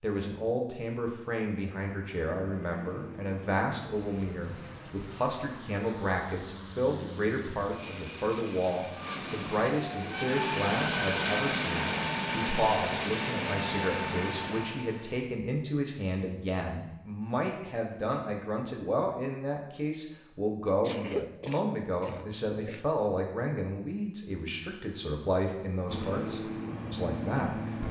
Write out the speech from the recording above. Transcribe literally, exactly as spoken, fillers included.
There was an old tambour frame behind her chair, I remember, and a vast oval mirror with clustered candle brackets filled the greater part of the further wall, the brightest and clearest glass I've ever seen. He paused, looking at my cigarette case, which he had taken into his hand again. Might have done, I grunted. Well, in that case, we'll go and get... A moment ago, I said a fellow like Rangan leads a restricted sort of life in those parts. It's like that.